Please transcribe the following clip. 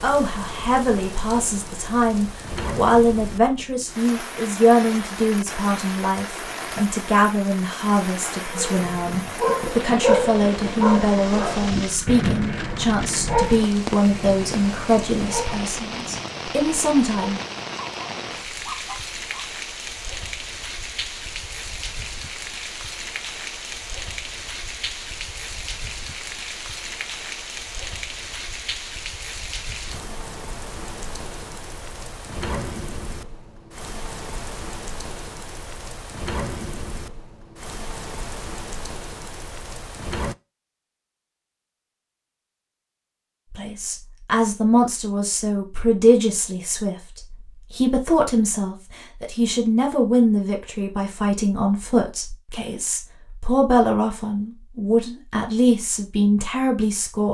Oh, how heavily passes the time, while an adventurous youth is yearning to do his part in life, and to gather in the harvest of his renown. The country fellow to whom Bellerophon was speaking chanced to be one of those incredulous persons. In the summertime, as the monster was so prodigiously swift, he bethought himself that he should never win the victory by fighting on foot. Case, poor Bellerophon would at least have been terribly scorched